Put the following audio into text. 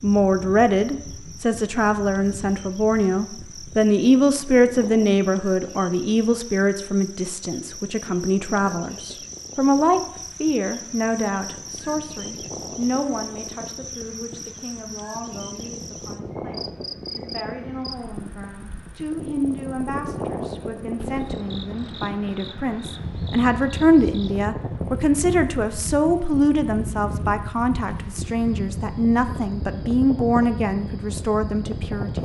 "More dreaded," says the traveler in central Borneo, "than the evil spirits of the neighborhood are the evil spirits from a distance which accompany travelers." From a like fear, no doubt, sorcery, no one may touch the food which the king of long ago leaves upon his plate. It is buried in a hole in the ground. 2 Hindu ambassadors, who had been sent to England by a native prince and had returned to India, were considered to have so polluted themselves by contact with strangers that nothing but being born again could restore them to purity.